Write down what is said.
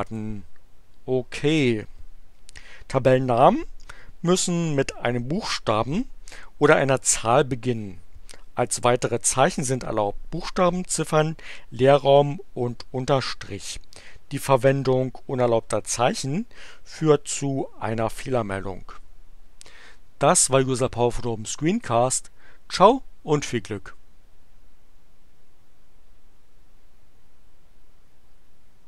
Okay. Tabellennamen müssen mit einem Buchstaben oder einer Zahl beginnen. Als weitere Zeichen sind erlaubt Buchstaben, Ziffern, Leerraum und Unterstrich. Die Verwendung unerlaubter Zeichen führt zu einer Fehlermeldung. Das war User Power for Open Screencast. Ciao und viel Glück!